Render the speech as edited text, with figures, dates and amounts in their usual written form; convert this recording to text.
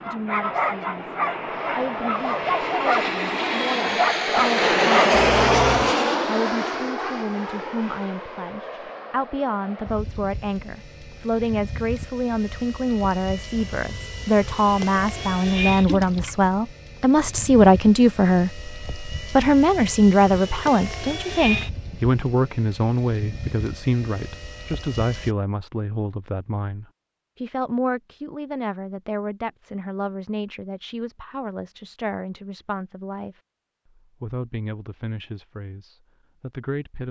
Do not excuse myself. I have been weak, struggling this morning. I have conquered fear. I will be true to the woman to whom I am pledged." Out beyond, the boats were at anchor, floating as gracefully on the twinkling water as sea birds, their tall masts bowing landward on the swell. "I must see what I can do for her. But her manner seemed rather repellent, don't you think?" "He went to work in his own way because it seemed right, just as I feel I must lay hold of that mine." She felt more acutely than ever that there were depths in her lover's nature that she was powerless to stir into responsive life. Without being able to finish his phrase, that the great pit